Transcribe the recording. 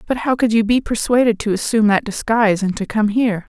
But how could you be persuaded to assume that disguise and to come here?